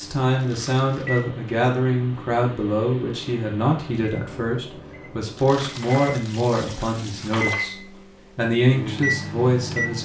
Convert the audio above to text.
This time the sound of a gathering crowd below, which he had not heeded at first, was forced more and more upon his notice, and the anxious voice of his